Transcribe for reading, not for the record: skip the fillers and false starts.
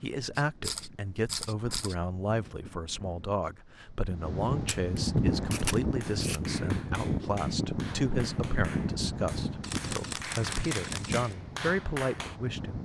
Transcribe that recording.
He is active and gets over the ground lively for a small dog, but in a long chase is completely distanced and outclassed to his apparent disgust. As Peter and Johnny very politely wished him